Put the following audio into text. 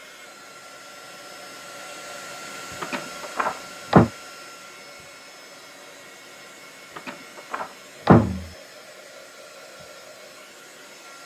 (no speech)